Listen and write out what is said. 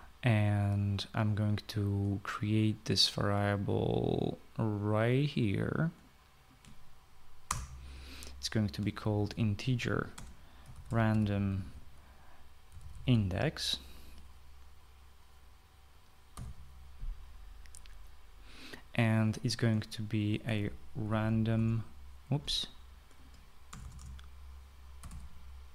and I'm going to create this variable right here. It's going to be called integer random index. And it's going to be a random, oops,